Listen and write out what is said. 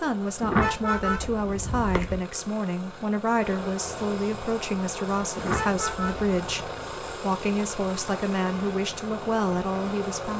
sun was not much more than 2 hours high, the next morning, when a rider was slowly approaching Mr. Rossitur's house from the bridge, walking his horse like a man who wished to look well at all he was passing.